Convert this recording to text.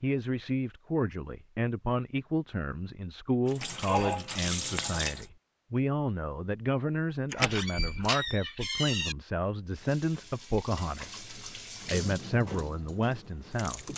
he is received cordially and upon equal terms in school, college, and society. We all know that governors and other men of mark have proclaimed themselves descendants of Pocahontas. I have met several in the West and South